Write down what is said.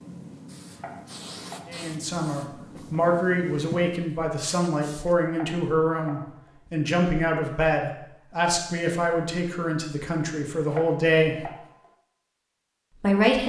In summer, Marguerite was awakened by the sunlight pouring into her room and jumping out of bed, asked me if I would take her into the country for the whole day. My right